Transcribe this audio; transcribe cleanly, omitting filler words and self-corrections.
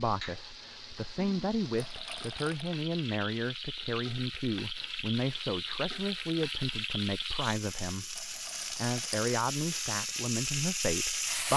Bacchus, the same that he wished the Tyrrhenian mariners to carry him to, when they so treacherously attempted to make prize of him. As Ariadne sat lamenting her fate,